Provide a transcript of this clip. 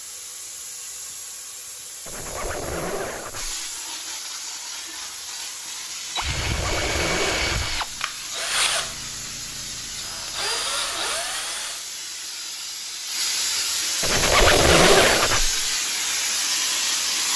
(no speech)